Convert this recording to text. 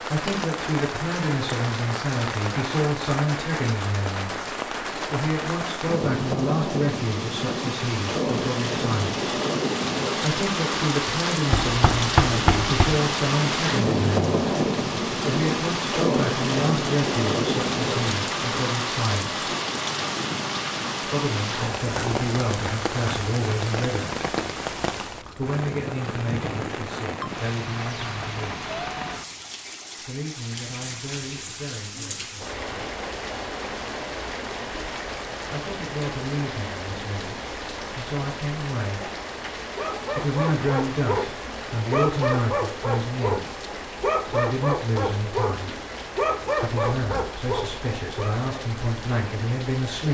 I think that through the cloudiness of his insanity he saw some antagonism in them, for he at once fell back on the last refuge of such as he, the God of science. I think that through the cloudiness of his insanity he saw some antagonism in them, for he at once fell back on the last refuge of such as he, the God of science. Providence has felt it would be well to have Percy always in readiness, for when they get the information which we seek, there will be no time to lose. Believe me that I am very, very grateful. I thought it well to leave him this minute, and so I came away. It was now growing dusk, and the autumn night was closing in, so I did not lose any time. But his manner was so suspicious that I asked him point blank if he had been asleep